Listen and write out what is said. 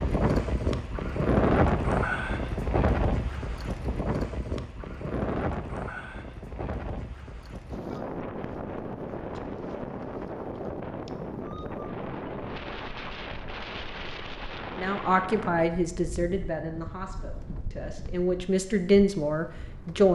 Now occupied his deserted bed in the hospital test, in which Mr. Dinsmore joined.